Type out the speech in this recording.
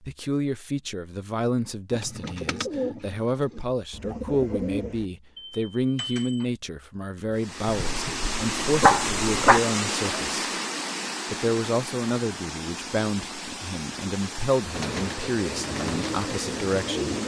peculiar feature of the violence of destiny is that however polished or cool we may be, they wring human nature from our very bowels and force it to reappear on the surface. But there was also another duty which bound him and impelled him imperiously in the opposite direction.